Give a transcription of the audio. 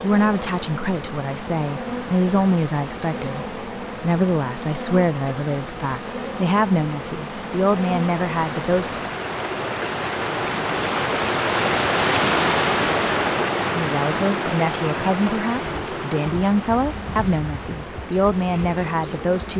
You are not attaching credit to what I say, and it is only as I expected. Nevertheless, I swear that I have related the facts. They have no nephew. The old man never had but those two. A relative, a nephew or cousin perhaps? A dandy young fellow? Have no nephew. The old man never had but those two.